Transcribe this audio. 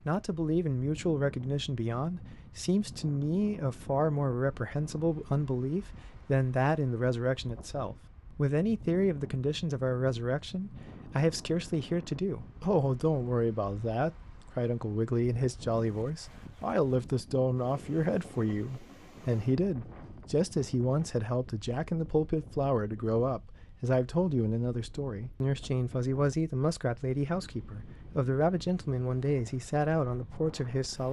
Not to believe in mutual recognition beyond seems to me a far more reprehensible unbelief than that in the resurrection itself. With any theory of the conditions of our resurrection, I have scarcely here to do. "Oh, don't worry about that," cried Uncle Wiggily in his jolly voice. "I'll lift the stone off your head for you." And he did, just as he once had helped a Jack-in-the-Pulpit flower to grow up, as I have told you in another story. Nurse Jane Fuzzy Wuzzy, the muskrat lady housekeeper, of the rabbit gentleman one day as he sat out on the porch of his